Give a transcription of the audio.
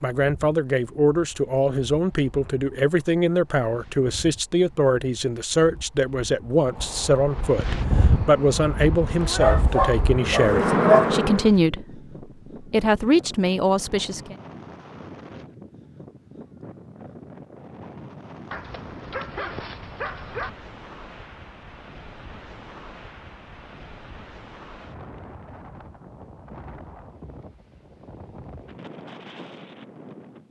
My grandfather gave orders to all his own people to do everything in their power to assist the authorities in the search that was at once set on foot, but was unable himself to take any share in it. She continued, "It hath reached me, O auspicious king."